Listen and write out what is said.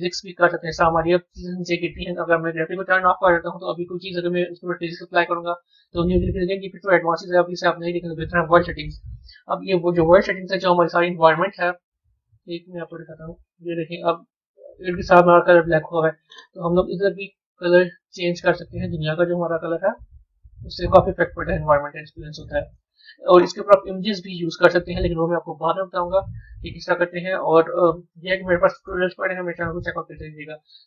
Physics भी कर सकते हैं। हमारी अब चीजें नीचे गिरती हैं। अगर मैं ग्रेफिक को टर्न ऑफ कर देता हूँ तो अभी कोई चीज अगर मैं उसको फिजिक्स अप्लाई करूंगा तो न्यू देखेंगे फिर तो एडवांसेस है। अभी से आप नहीं देखेंगे बेहतर है वर्ल्ड सेटिंग्स। अब ये वो जो वर्ल्ड सेटिंग्स है जो हमारी सारी इन्वायरमेंट है, एक मैं आपको दिखाता हूँ। ये देखिए अब इनके साथ हमारा कलर ब्लैक हुआ है तो हम लोग इधर भी कलर चेंज कर सकते हैं। दुनिया का जो हमारा कलर है उससे काफी इफेक्ट पड़ता है, एनवायरमेंट एक्सपीरियंस होता है। और इसके ऊपर आप इमेजेस भी यूज कर सकते हैं, लेकिन वो मैं आपको बाद में बताऊंगा कि किस तरह करते हैं। और ये कि मेरे पास ट्यूटोरियल्स पड़े हैं, मेरे चैनल को चेकआउट करते रहिएगा।